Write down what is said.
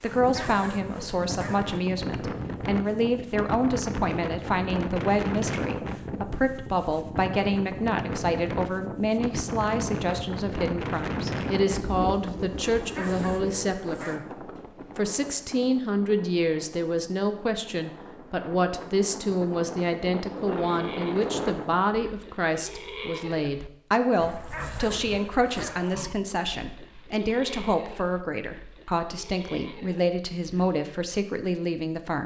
The girls found him a source of much amusement, and relieved their own disappointment at finding the Wegg mystery a pricked bubble by getting McNutt excited over many sly suggestions of hidden crimes. It is called the Church of the Holy Sepulchre. For 1600 years there was no question but what this tomb was the identical one in which the body of Christ was laid. I will, till she encroaches on this concession, and dares to hope for a greater. Caught distinctly related to his motive for secretly leaving the farm.